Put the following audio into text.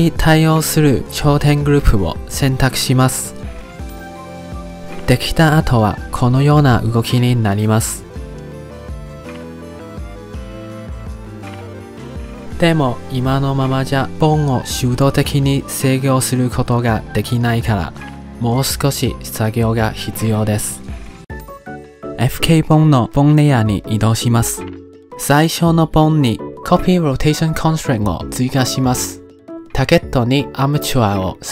に対応する頂点グループを選択します。できた後はこのような動きになります。でも今のままじゃ本を手動的に制御することができないから、もう少し作業が必要です。FK 本の本レイヤーに移動します。最初の本に Copy Rotation Constraint を追加します。ターゲットにアマチュアを